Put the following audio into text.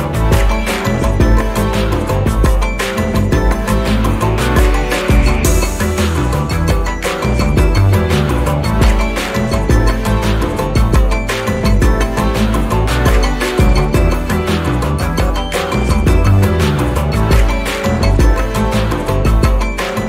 (no speech)